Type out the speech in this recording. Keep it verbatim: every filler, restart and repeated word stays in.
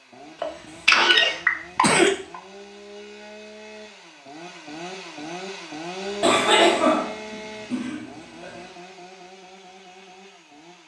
(no speech)